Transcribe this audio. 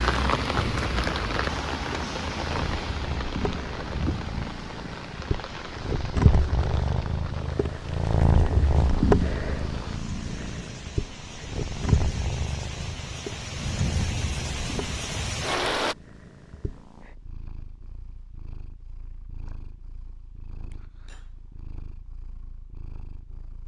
(no speech)